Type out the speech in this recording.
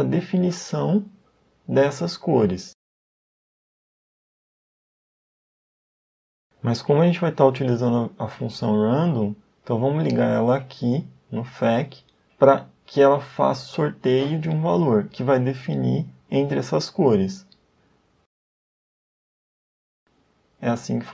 a definição dessas cores. Mas como a gente vai estar utilizando a função random, então vamos ligar ela aqui no FAQ para que ela faça o sorteio de um valor que vai definir entre essas cores. É assim que funciona.